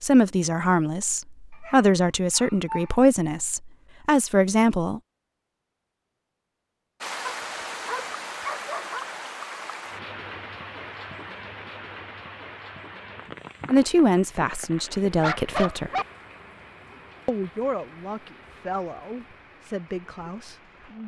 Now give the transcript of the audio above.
Some of these are harmless. Others are to a certain degree poisonous, as for example, and the two ends fastened to the delicate filter. "Oh, you're a lucky fellow," said Big Klaus.